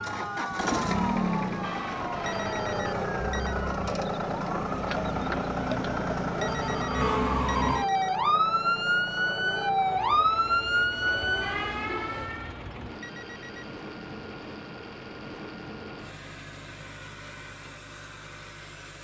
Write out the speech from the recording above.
(no speech)